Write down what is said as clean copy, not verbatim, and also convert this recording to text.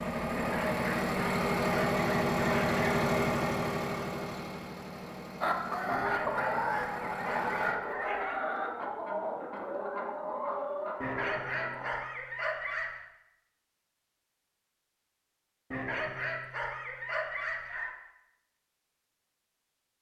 (no speech)